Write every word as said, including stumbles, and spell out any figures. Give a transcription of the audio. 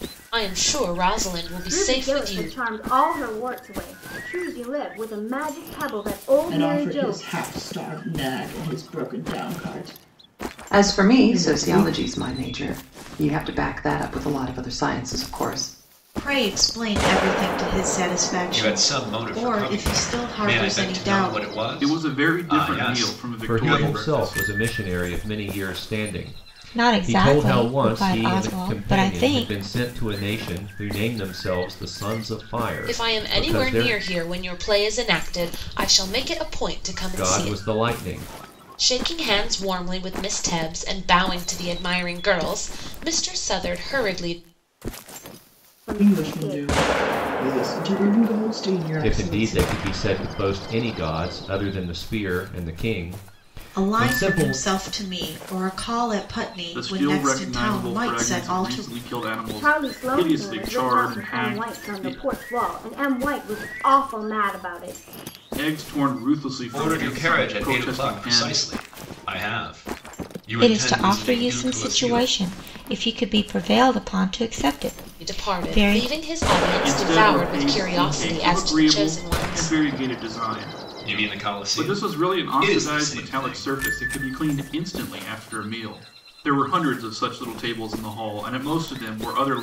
I am sure Rosalind will be Ruby safe Gillis with you. Has charmed all her warts away. Choose you live with a magic pebble that old and Mary Jo... And offered his half-starved nag and his broken-down cart. As for me, sociology's my major. You have to back that up with a lot of other sciences, of course. Pray explain everything to his satisfaction. You had some motive for coming. Or if he still harbors any doubt. What it was? It was a very different uh, yes. meal from a Victorian For he himself was a missionary of many years standing. Not exactly, he told how once he Oswald, and a companion had been sent to a nation who named themselves the Sons of Fire. If I am anywhere near here when your play is enacted, I shall make it a point to come and God see it. God was the lightning. Shaking hands warmly with Miss Tebbs and bowing to the admiring girls, Mister Southard hurriedly... Englishmen do. They listen to Reuben Goldstein, Your If indeed they could be said to boast any gods other than the spear and the king. A line from himself to me, or a call at Putney when next in town might set all to... Charlie Sloan hideously charred and hacked. M. White on the porch wall, and M. White was awful mad about it. Eggs torn ruthlessly from Ordered your carriage at eight o'clock precisely. I have. You it is to offer you some situation, if you could be prevailed upon to accept it. He departed, Very leaving his audience devoured with curiosity as to the chosen ones. Variegated design. You mean the Colosseum? But this was really an oxidized metallic surface that could be cleaned instantly after a meal. There were hundreds of such little tables in the hall, and at most of them were other